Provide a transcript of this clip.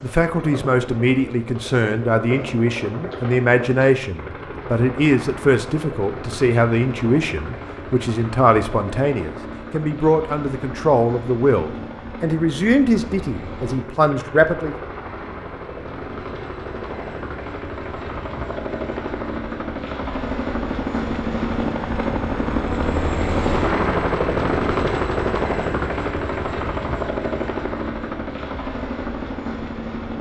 The faculties most immediately concerned are the intuition and the imagination, but it is at first difficult to see how the intuition, which is entirely spontaneous, can be brought under the control of the will. And he resumed his ditty as he plunged rapidly.